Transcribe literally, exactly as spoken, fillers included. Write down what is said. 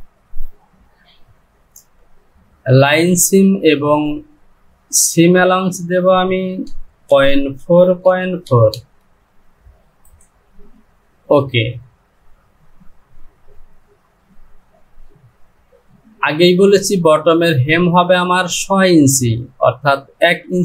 Line সিম এবং সিম allowance দেব আমি point four point four. ওকে, আগেই বলেছি বটমের হেম হবে আমার ছয় ইঞ্চি, অর্থাৎ এক ইঞ্চি